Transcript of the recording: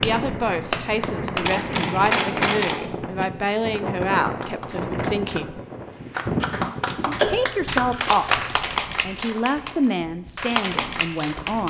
The other boats hastened to the rescue right at the canoe, and by bailing her out, kept her from sinking. "Take yourself off." And he left the man standing and went on.